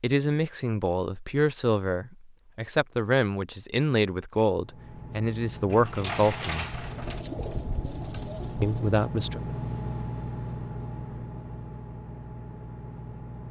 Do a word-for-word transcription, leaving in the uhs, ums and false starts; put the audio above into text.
It is a mixing bowl of pure silver, except the rim, which is inlaid with gold, and it is the work of Vulcan. Without restriction.